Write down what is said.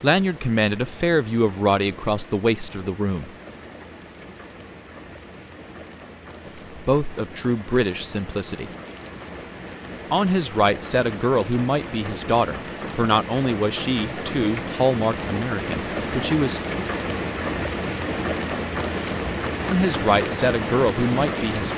Lanyard commanded a fair view of Roddy across the waist of the room. Both of true British simplicity. On his right sat a girl who might be his daughter, for not only was she, too, hallmarked American, but she was... On his right sat a girl who might be his